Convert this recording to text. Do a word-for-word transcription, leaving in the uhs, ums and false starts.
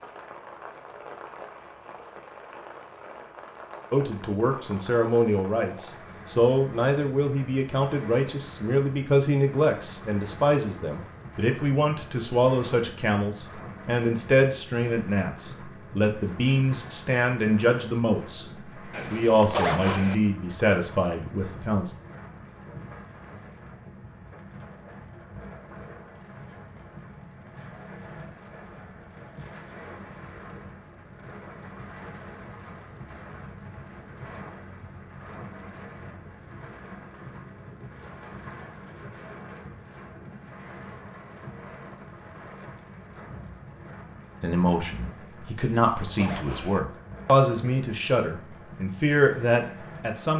Devoted to works and ceremonial rites. So neither will he be accounted righteous merely because he neglects and despises them. But if we want to swallow such camels, and instead strain at gnats, let the beams stand and judge the motes. We also might indeed be satisfied with the counsel. An emotion. He could not proceed to his work. It causes me to shudder, in fear that at some